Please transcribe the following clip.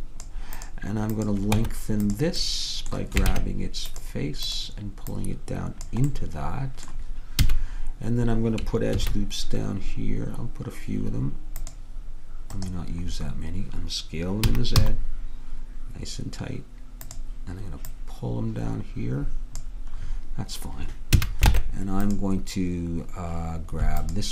And I'm going to lengthen this by grabbing its face and pulling it down into that. And then I'm going to put edge loops down here. I'll put a few of them. I may not use that many. I'm going to scale them in the Z, nice and tight. And I'm going to pull them down here. That's fine. And I'm going to grab this